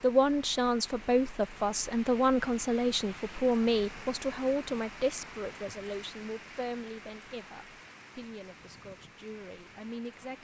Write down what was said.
The one chance for both of us, and the one consolation for poor me, was to hold to my desperate resolution more firmly than ever. Opinion of the Scotch jury, I mean exactly